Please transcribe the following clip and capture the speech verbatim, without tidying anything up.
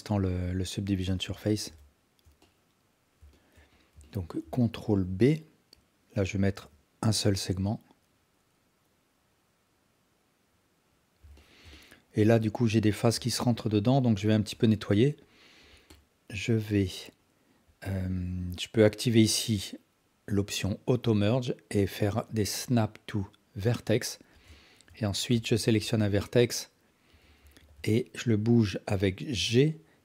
Le, le Subdivision Surface. Donc contrôle B, là je vais mettre un seul segment. Et là du coup j'ai des faces qui se rentrent dedans, donc je vais un petit peu nettoyer. Je vais, euh, je peux activer ici l'option Auto Merge et faire des Snap to Vertex. Et ensuite je sélectionne un vertex et je le bouge avec G.